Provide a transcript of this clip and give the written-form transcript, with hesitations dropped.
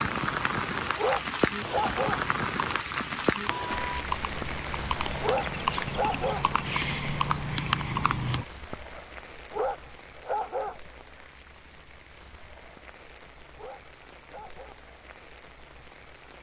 (no speech)